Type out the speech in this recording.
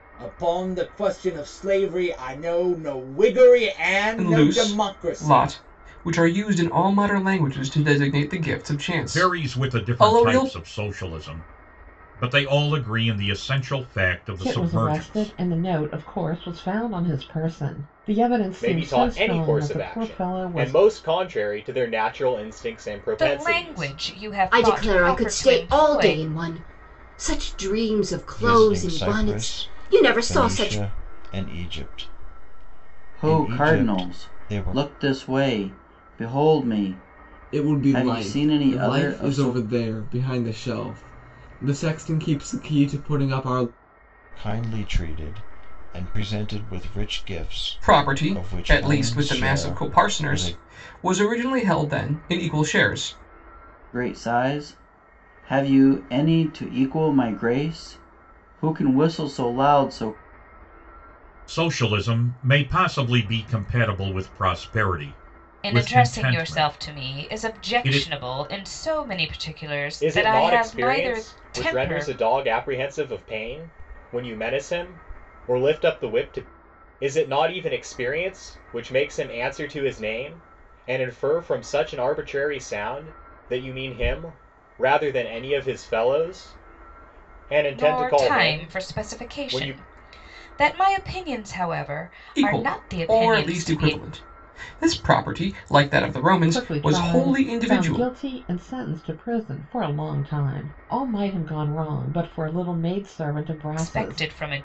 Upon the question of slavery, I know no Whiggery and no democracy. Lot, which are used in all modern languages to designate the gifts of chance. Varies with the different types of socialism, but they all agree in the essential fact of the submergence. Was arrested, and the note, of course, was found on his person. The evidence seems so strong that the poor fellow was... and most contrary to their natural instincts and propensities. The language you have I declare I could stay all day in one. Such dreams of clothes and bonnets. You never saw such... and Egypt. Ho, cardinals, look this way. Behold me. It would be life. Have you seen any other? Life is over there, behind the shelf. The sexton keeps the key to putting up our... kindly treated and presented with rich gifts. Property, at least with the massive coparceners, was originally held then in equal shares. Great size. Have you any to equal my grace? Who can whistle so loud, so... Socialism may possibly be compatible with prosperity. In addressing yourself to me is objectionable in so many particulars that I have neither temper... which renders a dog apprehensive of pain when you menace him, or lift up the whip to... Is it not even experience which makes him answer to his name, and infer from such an arbitrary sound that you mean him rather than any of his fellows? And intend to call time for specification. That my opinions, however, are not the opinions or at least equivalent. This property, like that of the Romans, was wholly individual. Found guilty and sentenced to prison for a long time. All might have gone wrong, but for a little maidservant of Brassus. Expected from